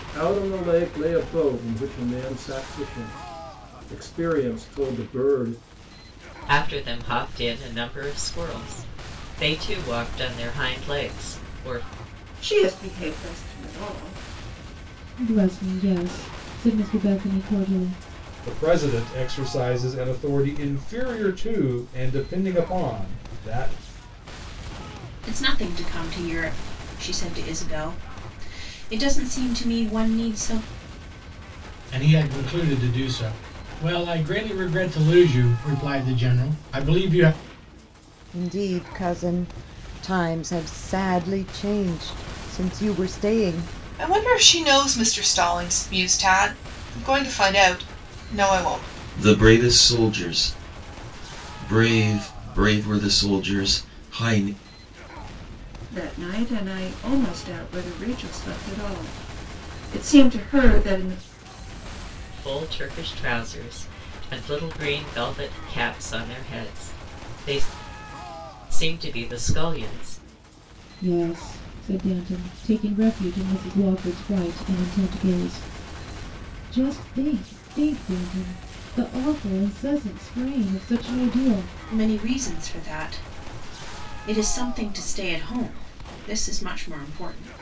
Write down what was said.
Out on the lake lay a boat in which a man sat fishing. Experience told the bird. After them hopped in a number of squirrels. They too walked on their hind legs, or... She has behaved best at all. Bless me, yes, said Mr. Bethany cordially. The president exercises an authority inferior to and depending upon that. It's nothing to come to Europe, she said to Isabel. It doesn't seem to me one needs so... And he had concluded to do so. Well, I greatly regret to lose you, replied the general. I believe you have... Indeed, cousin. Times have sadly changed since you were staying. I wonder if she knows Mr. Stallings, mused Tad. I'm going to find out. No, I won't. The bravest soldiers. Brave were the soldiers. That night, and I almost doubt whether Rachel slept at all. It seemed to her that in the full Turkish trousers and little green velvet caps on their heads, they seemed to be the scullions. Yes, said Danton, taking refuge in Mrs. Lawford's bright and intent gaze. Just think, Danton, the awful incessant strain of such an ordeal. Many reasons for that. It is something to stay at home. This is much more important.